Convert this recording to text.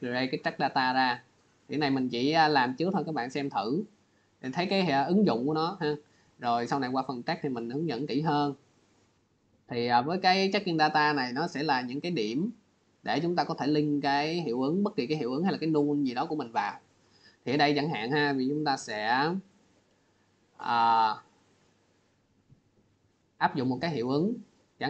từ đây cái track data ra. Cái này mình chỉ làm trước thôi, các bạn xem thử để thấy cái ứng dụng của nó ha. Rồi sau này qua phần track thì mình hướng dẫn kỹ hơn. Thì với cái tracking data này nó sẽ là những cái điểm để chúng ta có thể link cái hiệu ứng, bất kỳ cái hiệu ứng hay là cái null gì đó của mình vào. Thì ở đây chẳng hạn ha, vì chúng ta sẽ áp dụng một cái hiệu ứng